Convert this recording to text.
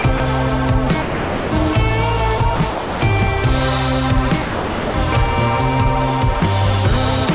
(no speech)